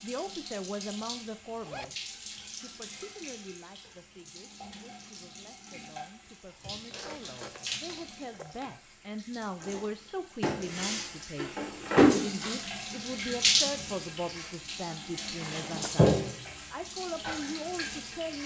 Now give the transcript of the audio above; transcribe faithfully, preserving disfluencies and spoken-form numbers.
The officer was among the foremost. He particularly liked the figures in which he was left alone to perform a solo. They had held back, and now they were so quickly emancipated that doing this, it would be absurd for the bottle to stand between us untouched. I call upon you all to tell me